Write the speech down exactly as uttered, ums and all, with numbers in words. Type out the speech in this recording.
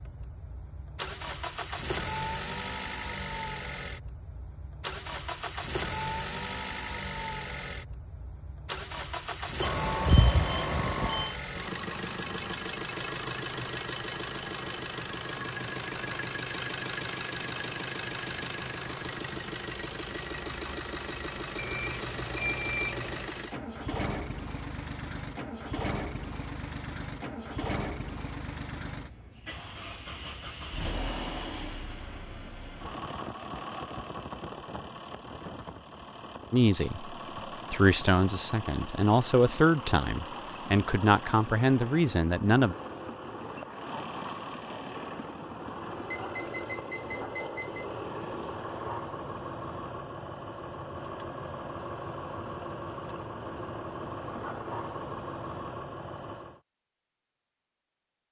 Easy. Threw stones a second, and also a third time, and could not comprehend the reason that none of